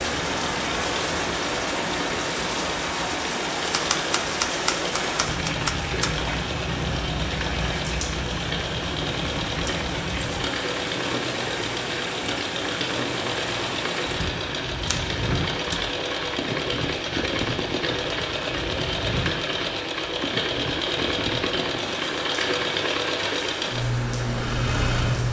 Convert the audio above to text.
(no speech)